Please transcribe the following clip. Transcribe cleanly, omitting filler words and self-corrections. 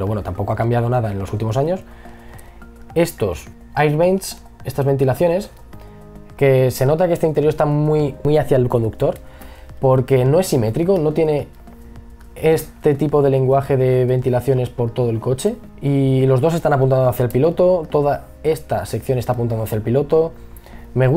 Pero bueno, tampoco ha cambiado nada en los últimos años. Estos air vents, estas ventilaciones, que se nota que este interior está muy hacia el conductor, porque no es simétrico, no tiene este tipo de lenguaje de ventilaciones por todo el coche, y los dos están apuntando hacia el piloto, toda esta sección está apuntando hacia el piloto.